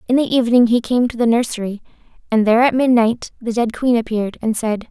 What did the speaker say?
In the evening he came to the nursery, and there at midnight the dead queen appeared and said,